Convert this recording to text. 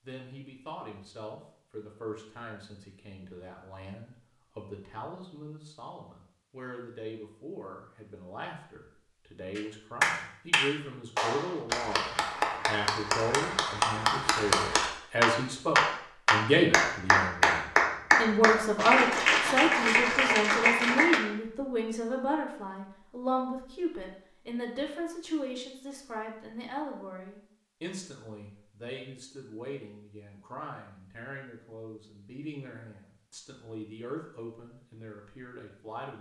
Then he bethought himself, for the first time since he came to that land, of the talisman of Solomon, where the day before had been laughter, today was crying. He drew from his girdle a wand, half of gold and half of silver, as he spoke, and gave it to the young man. In works of art, Psyche is represented as a maiden with the wings of a butterfly, along with Cupid, in the different situations described in the allegory. Instantly, they who stood waiting began crying and tearing their clothes and beating their hands. Instantly, the earth opened, and there appeared a flight of